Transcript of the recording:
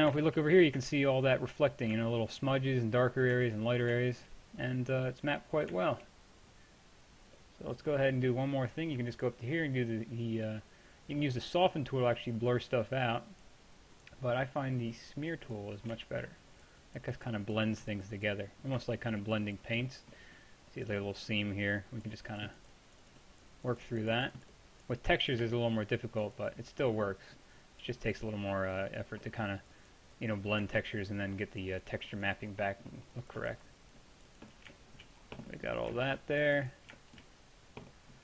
Now if we look over here, you can see all that reflecting, little smudges and darker areas and lighter areas, and it's mapped quite well. So let's go ahead and do one more thing. You can just go up to here and do you can use the soften tool to actually blur stuff out, but I find the smear tool is much better. That just kind of blends things together, almost like kind of blending paints. See, there's a little seam here. We can just kind of work through that. With textures, it's a little more difficult, but it still works. It just takes a little more effort to kind of blend textures and then get the texture mapping back and look correct. We got all that there.